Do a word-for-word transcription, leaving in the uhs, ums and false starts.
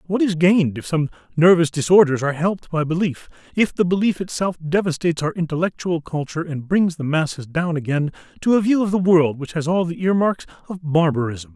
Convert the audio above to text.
What is gained if some nervous disorders are helped by belief? If the belief itself devastates our intellectual culture and brings the masses down again to a view of the world which has all the earmarks of barbarism?